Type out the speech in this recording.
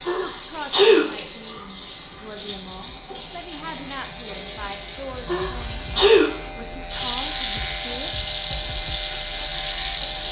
Trust me, my queen, was Lamont. Let me have him out here if I extort some what you call a biscuit.